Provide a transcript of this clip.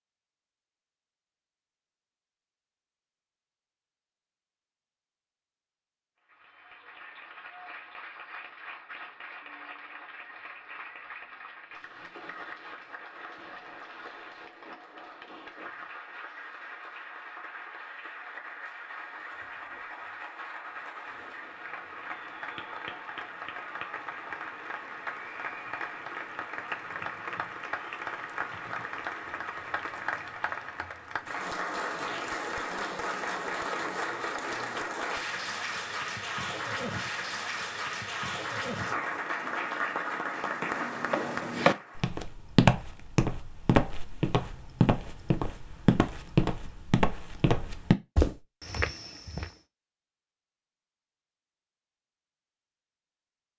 (no speech)